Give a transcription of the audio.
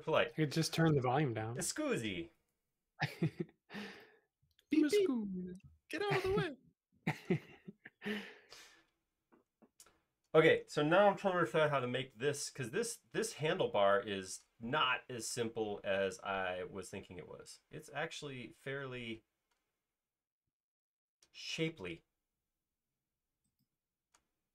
play. You could just turn the volume down. Scusi. Beep, beep. Get out of the way. Okay, so now I'm trying to figure out how to make this, because this handlebar is not as simple as I was thinking it was. It's actually fairly shapely.